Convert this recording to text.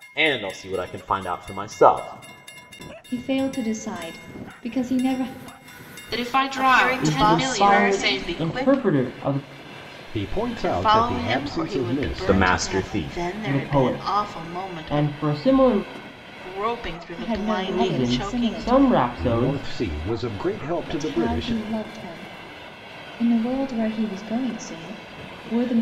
And I'll see what I can find out for myself. He failed to decide, because he never... That if I draw 10 million, say the interpreter of... He points out that the absence of mist, the master thief, then there had been an awful moment, and for a similar groping through the blinding and choking some rhapsodes, North Sea was of great help to the British. He loved him. In the world where he was going soon, were the